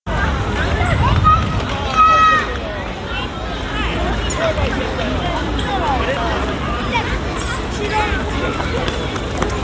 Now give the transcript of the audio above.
(no speech)